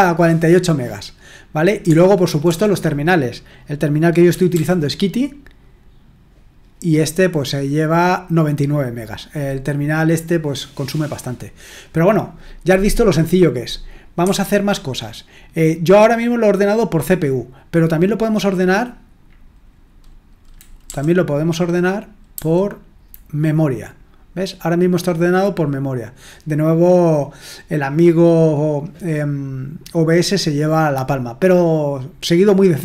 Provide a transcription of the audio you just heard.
a 48 megas, ¿vale? Y luego, por supuesto, los terminales. El terminal que yo estoy utilizando es Kitty y este pues se lleva 99 megas. El terminal este pues consume bastante. Pero bueno, ya has visto lo sencillo que es. Vamos a hacer más cosas. Yo ahora mismo lo he ordenado por CPU, pero también lo podemos ordenar. También lo podemos ordenar por memoria. ¿Ves? Ahora mismo está ordenado por memoria. De nuevo, el amigo OBS se lleva la palma, pero seguido muy de cerca.